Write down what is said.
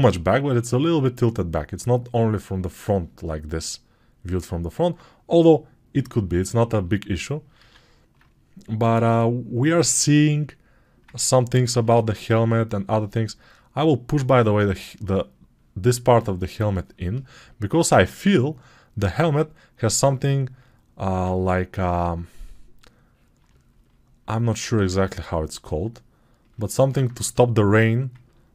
much back, but it's a little bit tilted back. It's not only from the front like this, viewed from the front, although it could be. It's not a big issue. But we are seeing some things about the helmet and other things. I will push, by the way, this part of the helmet in, because I feel the helmet has something like I'm not sure exactly how it's called, but something to stop the rain